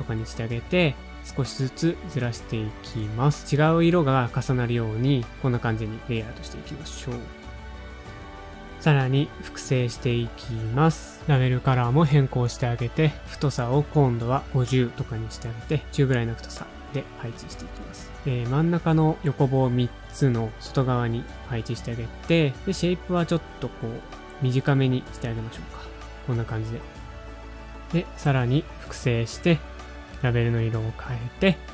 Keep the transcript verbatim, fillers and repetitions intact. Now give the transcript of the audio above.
とかにしてあげて、少しずつずらしていきます。違う色が重なるように、こんな感じにレイアウトしていきましょう。さらに複製していきます。ラベルカラーも変更してあげて、太さを今度はごじゅうとかにしてあげて、中ぐらいの太さで配置していきます。で、真ん中の横棒みっつの外側に配置してあげて、で、シェイプはちょっとこう、短めにしてあげましょうか。こんな感じで。で、さらに複製して、ラベルの色を変えて、